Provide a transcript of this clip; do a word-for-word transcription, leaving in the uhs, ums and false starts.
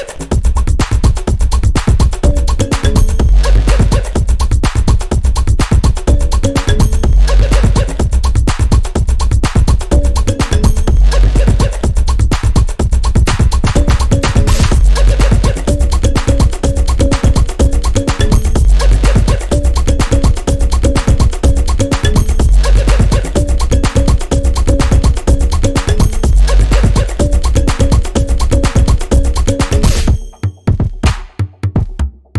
(no speech)